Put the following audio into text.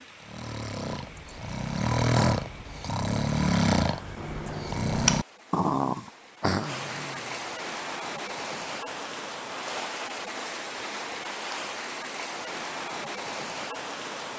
(no speech)